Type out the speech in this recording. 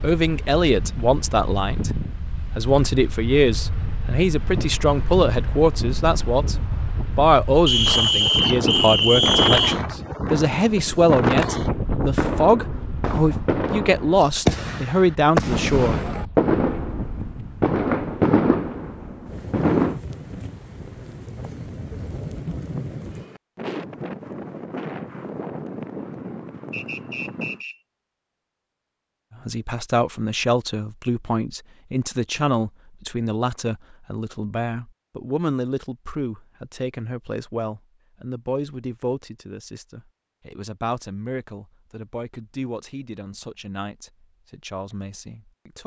Irving Elliott wants that light, has wanted it for years, and he's a pretty strong pull at headquarters, that's what. Barr owes him something for years of hard work at elections. There's a heavy swell on yet. The fog? Oh, if you get lost. They hurried down to the shore. As he passed out from the shelter of Blue Point into the channel between the latter and Little Bear. But womanly little Prue had taken her place well, and the boys were devoted to their sister. "It was about a miracle that a boy could do what he did on such a night," said Charles Macy.